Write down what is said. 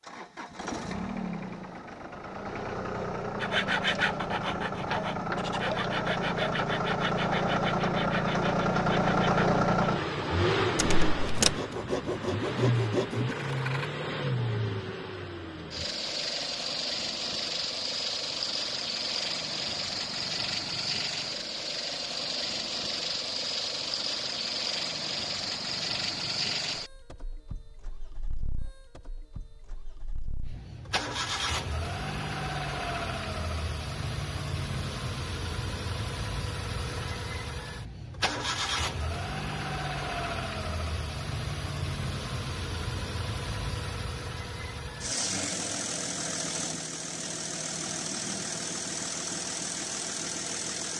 (no speech)